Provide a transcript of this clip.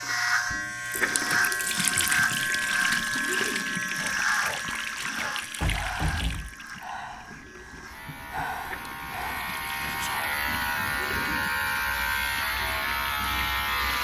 (no speech)